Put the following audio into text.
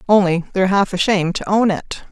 only they're half ashamed to own it.